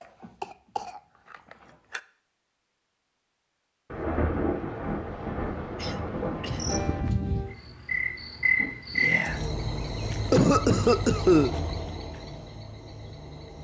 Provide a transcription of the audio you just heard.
Yeah.